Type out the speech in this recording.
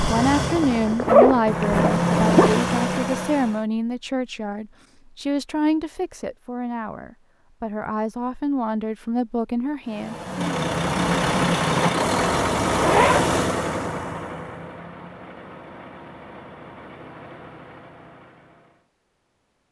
One afternoon, in the library, about a week after the ceremony in the churchyard, she was trying to fix it for an hour, but her eyes often wandered from the book in her hand.